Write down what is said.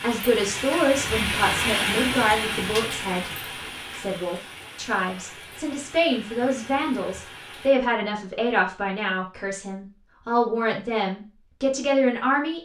"As good as Thor's when he caught Snake in Midgard with the bullock's head," said Wolf. "Tribes, send to Spain for those Vandals. They have had enough of Adolf by now, curse him. I'll warrant them. Get together an army